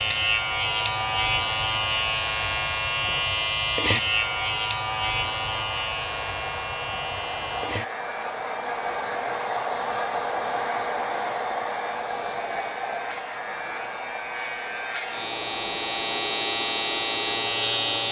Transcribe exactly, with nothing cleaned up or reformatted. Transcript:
(no speech)